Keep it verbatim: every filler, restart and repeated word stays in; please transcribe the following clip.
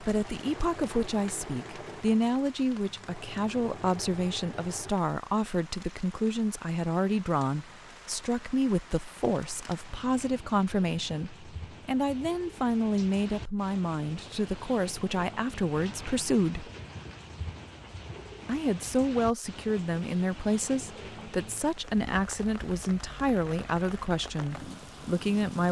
But at the epoch of which I speak, the analogy which a casual observation of a star offered to the conclusions I had already drawn struck me with the force of positive confirmation, and I then finally made up my mind to the course which I afterwards pursued. I had so well secured them in their places that such an accident was entirely out of the question. Looking at my